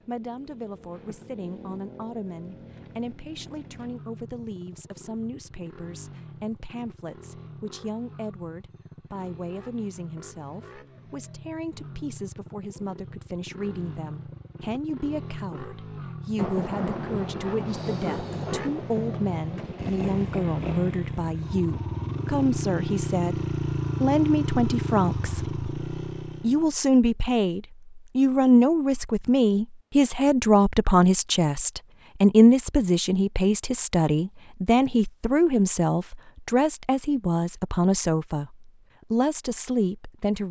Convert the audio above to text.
Madame de Villefort was sitting on an ottoman, and impatiently turning over the leaves of some newspapers and pamphlets which young Edward, by way of amusing himself, was tearing to pieces before his mother could finish reading them. "Can you be a coward, you who have had the courage to witness the death of 2 old men and a young girl murdered by you?" "Come, sir," he said, "lend me 20 francs. You will soon be paid. You run no risk with me." His head dropped upon his chest, and in this position he paced his study. Then he threw himself, dressed as he was, upon a sofa, less to sleep than to